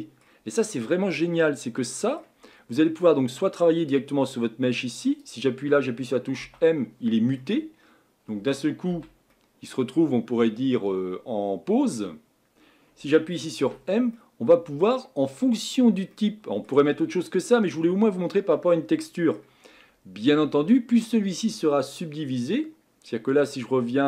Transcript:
Et ça, c'est vraiment génial. C'est que ça, vous allez pouvoir donc soit travailler directement sur votre mèche ici. Si j'appuie là, j'appuie sur la touche M, il est muté. Donc d'un seul coup, il se retrouve, on pourrait dire, en pause. Si j'appuie ici sur M, on va pouvoir, en fonction du type, on pourrait mettre autre chose que ça, mais je voulais au moins vous montrer par rapport à une texture. Bien entendu, plus celui-ci sera subdivisé, c'est-à-dire que là, si je reviens